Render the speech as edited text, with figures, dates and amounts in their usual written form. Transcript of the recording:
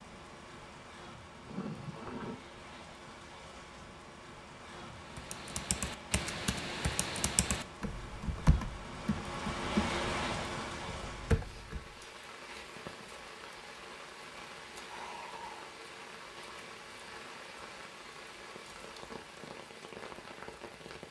(no speech)